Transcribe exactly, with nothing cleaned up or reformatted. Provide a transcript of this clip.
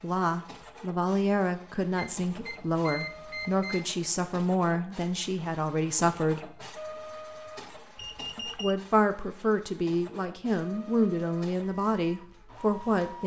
La, La Valliere could not sink lower, nor could she suffer more than she had already suffered. Would far prefer to be, like him, wounded only in the body. For what